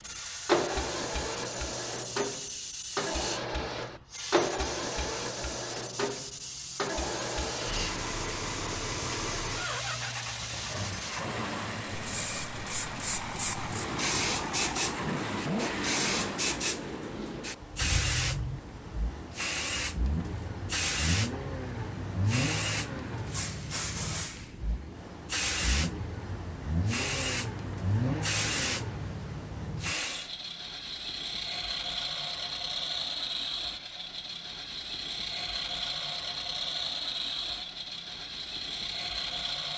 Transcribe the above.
(no speech)